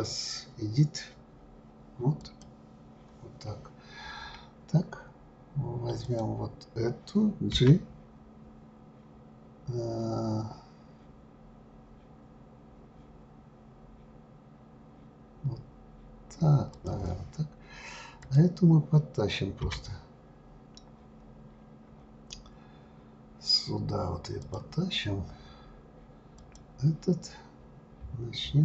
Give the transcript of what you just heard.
Зараз edit. Вот так. Так. Возьмем вот эту G. Вот так, наверное, так. А эту мы подтащим просто. Сюда вот ее подтащим. Этот начнем.